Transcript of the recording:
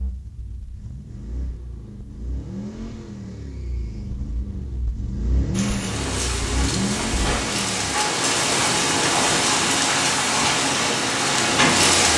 (no speech)